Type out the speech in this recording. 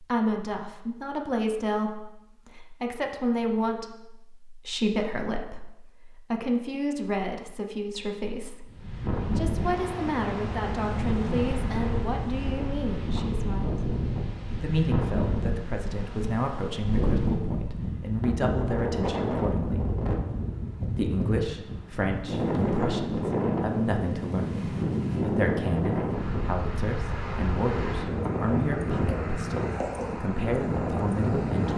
I'm a Duff, not a Blaisdell. Except when they want... She bit her lip. A confused red suffused her face. Just what is the matter with that doctrine, please, and what do you mean? She smiled. The meeting felt that the president was now approaching the critical point and redoubled their attention accordingly. The English, French, and Prussians have nothing to learn. Their cannon, howitzers, and mortars are mere pocket pistols compared with the formidable engines